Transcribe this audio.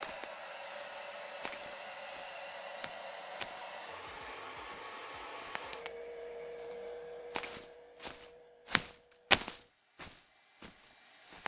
(no speech)